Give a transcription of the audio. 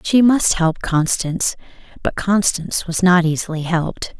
She must help Constance, but Constance was not easily helped.